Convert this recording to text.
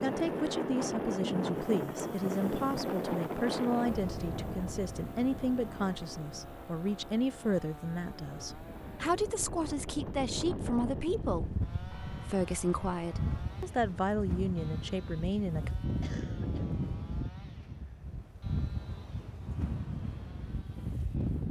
Now take which of these suppositions you please. It is impossible to make personal identity to consist in anything but consciousness, or reach any further than that does. How do the squatters keep their sheep from other people? Fergus inquired. How does that vital union and shape remain in a...